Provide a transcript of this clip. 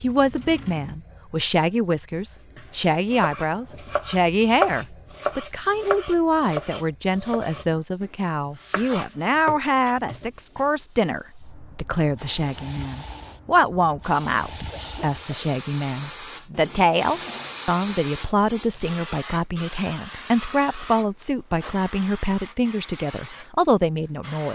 He was a big man, with shaggy whiskers, shaggy eyebrows, shaggy hair, but kindly blue eyes that were gentle as those of a cow. "You have now had a 6-course dinner," declared the shaggy man. "What won't come out?" asked the shaggy man. "The tail?" That he applauded the singer by clapping his hands, and Scraps followed suit by clapping her padded fingers together, although they made no noise.